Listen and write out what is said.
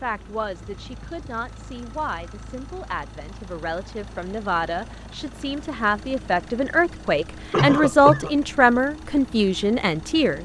fact was that she could not see why the simple advent of a relative from Nevada should seem to have the effect of an earthquake and result in tremor, confusion, and tears.